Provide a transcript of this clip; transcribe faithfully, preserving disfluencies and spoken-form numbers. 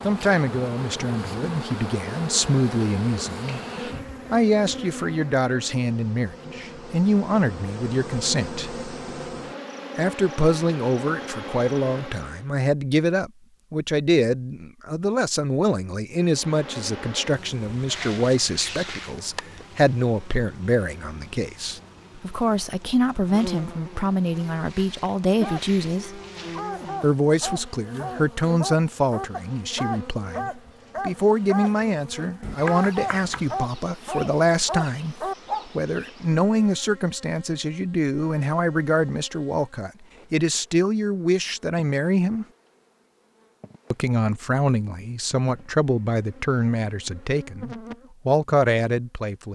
Some time ago, Mister Underwood, he began, smoothly and easily, I asked you for your daughter's hand in marriage, and you honored me with your consent. After puzzling over it for quite a long time, I had to give it up, which I did, the less unwillingly, inasmuch as the construction of Mister Weiss's spectacles had no apparent bearing on the case. Of course, I cannot prevent him from promenading on our beach all day if he chooses. Her voice was clear, her tones unfaltering as she replied, Before giving my answer, I wanted to ask you, Papa, for the last time, whether, knowing the circumstances as you do and how I regard Mister Walcott, it is still your wish that I marry him? Looking on frowningly, somewhat troubled by the turn matters had taken, Walcott added playfully,